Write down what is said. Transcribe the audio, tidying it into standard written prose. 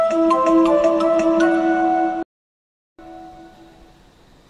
(no speech)